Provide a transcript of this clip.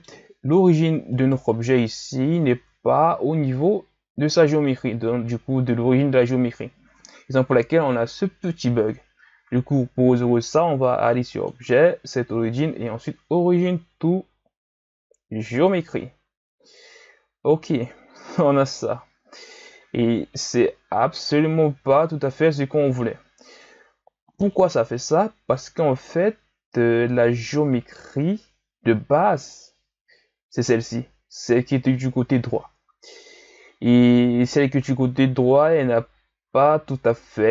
l'origine de notre objet ici n'est pas au niveau de sa géométrie, donc du coup de l'origine de la géométrie. Raison pour laquelle on a ce petit bug. Du coup, pour résoudre ça, on va aller sur objet, cette origine, et ensuite origine to géométrie. Ok, on a ça. Et c'est absolument pas tout à fait ce qu'on voulait. Pourquoi ça fait ça? Parce qu'en fait, la géométrie de base, c'est celle-ci, celle qui est du côté droit. Et celle qui est du côté droit, elle n'a pas tout à fait